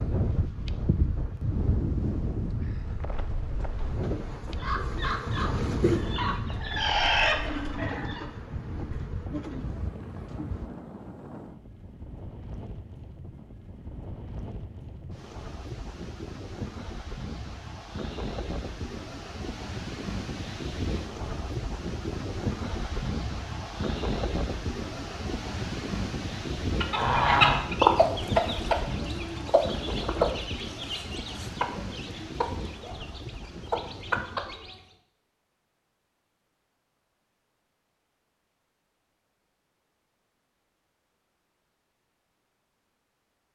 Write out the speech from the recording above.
(no speech)